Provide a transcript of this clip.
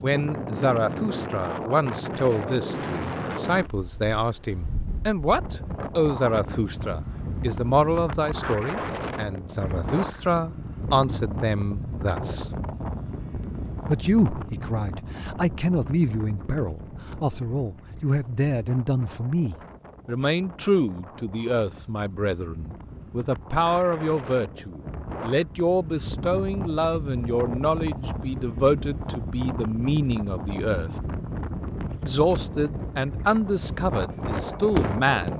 When Zarathustra once told this to his disciples, they asked him, "And what, O Zarathustra, is the moral of thy story?" And Zarathustra answered them thus. "But you," he cried, "I cannot leave you in peril. After all you have dared and done for me. Remain true to the earth, my brethren, with the power of your virtue. Let your bestowing love and your knowledge be devoted to be the meaning of the earth. Exhausted and undiscovered is still man,